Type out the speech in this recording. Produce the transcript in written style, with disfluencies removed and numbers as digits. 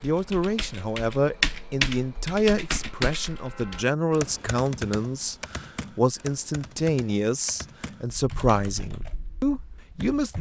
The alteration, however, in the entire expression of the general's countenance was instantaneous and surprising. "You must